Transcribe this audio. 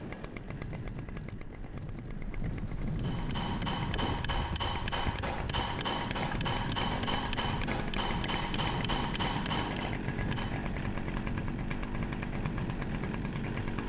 (no speech)